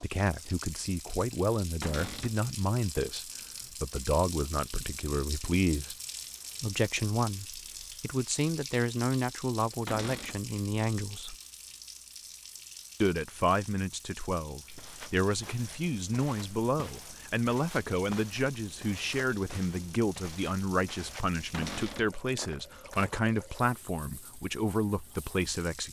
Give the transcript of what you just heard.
The cat, who could see quite well in the dark, did not mind this, but the dog was not particularly pleased. Objection 1. It would seem that there is no natural love or dilection in the angels. Stood at 5 minutes to 12. There was a confused noise below, and Malefico and the judges who shared with him the guilt of the unrighteous punishment took their places on a kind of platform which overlooked the place of execution.